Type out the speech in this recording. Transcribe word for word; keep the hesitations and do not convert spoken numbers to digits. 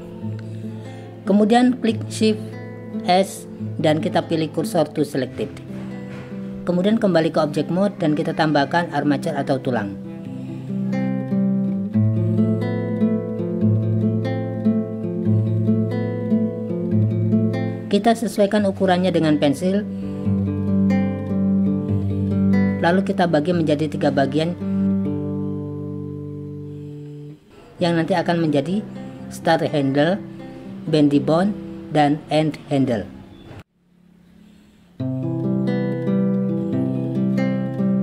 Kemudian klik Shift S dan kita pilih Cursor to Selected. Kemudian kembali ke Object Mode dan kita tambahkan armature atau tulang. Kita sesuaikan ukurannya dengan pensil. Lalu kita bagi menjadi tiga bagian yang nanti akan menjadi start handle, bendy bone, dan end handle.